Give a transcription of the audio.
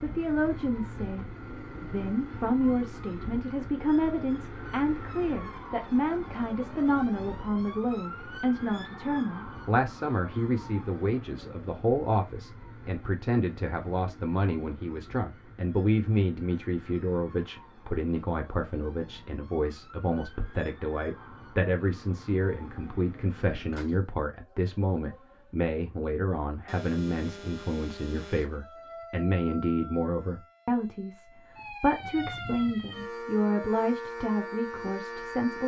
The theologians say, then from your statement it has become evident and clear that mankind is phenomenal upon the globe and not eternal. Last summer he received the wages of the whole office and pretended to have lost the money when he was drunk. And believe me, Dmitri Fyodorovich, put in Nikolai Parfenovich in a voice of almost pathetic delight, that every sincere and complete confession on your part at this moment may, later on, have an immense influence in your favor, and may indeed, moreover, realities. But to explain them, you are obliged to have recourse to sensible